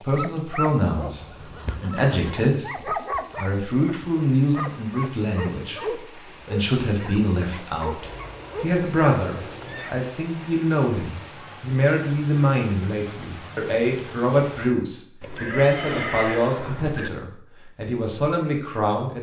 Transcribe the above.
Personal pronouns and adjectives are a fruitful nuisance in this language, and should have been left out. He has a brother. I think you know him. He married Lise Meine lately. Her aide, Robert Bruce, the grandson of Balliol's competitor, and he was solemnly crowned at